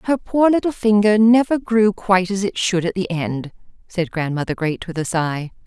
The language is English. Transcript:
"Her poor little finger never grew quite as it should at the end," said Grandmother Great with a sigh.